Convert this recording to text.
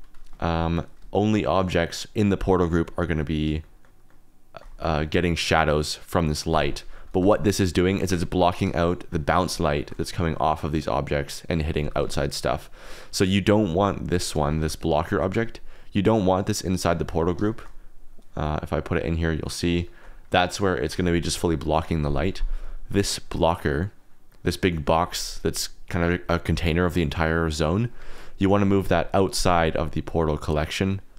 only objects in the portal group are going to be getting shadows from this light. But what this is doing is it's blocking out the bounce light that's coming off of these objects and hitting outside stuff. So you don't want this one, this blocker object, you don't want this inside the portal group. If I put it in here, you'll see that's where it's going to be just fully blocking the light. This blocker, this big box that's kind of a container of the entire zone, you want to move that outside of the portal collection